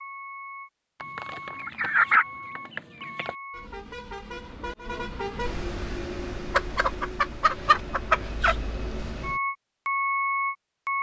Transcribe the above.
(no speech)